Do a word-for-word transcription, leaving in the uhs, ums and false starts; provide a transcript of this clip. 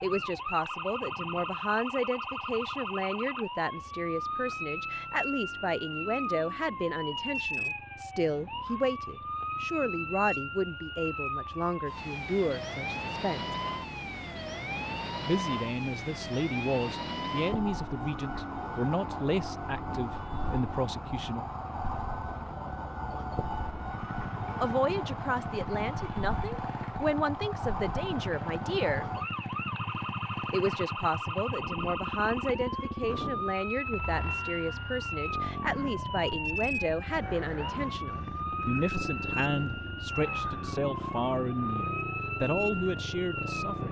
It was just possible that de Morbihan's identification of Lanyard with that mysterious personage, at least by innuendo, had been unintentional. Still, he waited. Surely Roddy wouldn't be able much longer to endure such suspense. Busy then as this lady was, the enemies of the Regent were not less active in the prosecution. A voyage across the Atlantic, nothing? When one thinks of the danger, my dear. It was just possible that de Morbihan's identification of Lanyard with that mysterious personage, at least by innuendo, had been unintentional. A munificent hand stretched itself far and near, that all who had shared the suffering